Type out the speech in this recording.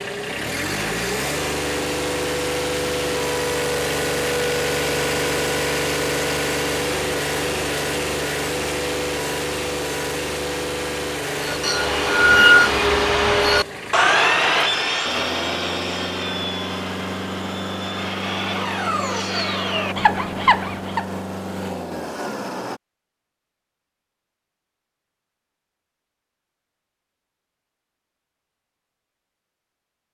(no speech)